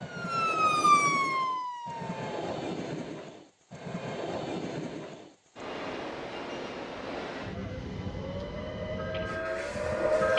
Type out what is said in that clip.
(no speech)